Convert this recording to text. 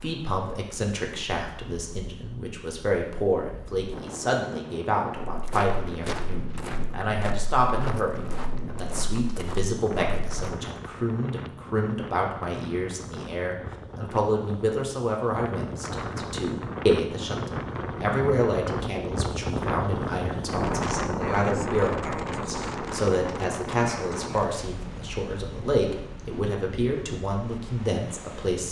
feed pump eccentric shaft of this engine, which was very poor and flaky, suddenly gave out about 5 in the afternoon, and I had to stop in a hurry, and that sweet invisible mechanism which had crooned and crooned about my ears in the air and followed me whithersoever I went, stopped too, gay at the shelter, everywhere lighting candles which we found in iron sconces in the lather barrel cabinets, so that as the castle is far seen from the shores of the lake, it would have appeared to one looking thence a place